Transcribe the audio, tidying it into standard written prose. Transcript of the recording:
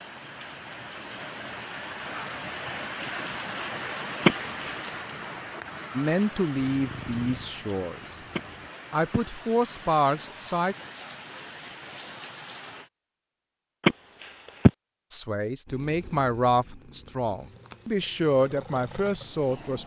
Meant to leave these shores. I put 4 spars sideways to make my raft strong. Be sure that my first thought was